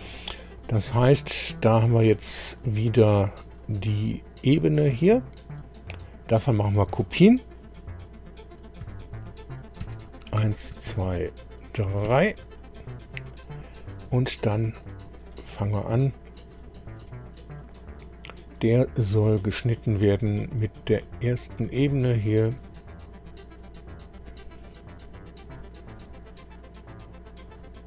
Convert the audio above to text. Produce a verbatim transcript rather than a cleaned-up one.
Das heißt, da haben wir jetzt wieder die Ebene hier. Dafür machen wir Kopien. Eins, zwei, drei. Und dann fangen wir an. Der soll geschnitten werden mit der ersten Ebene hier.